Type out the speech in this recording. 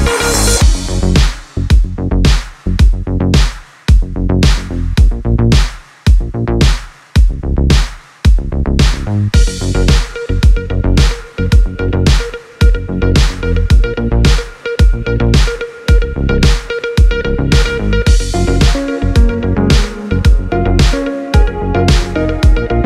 (no speech)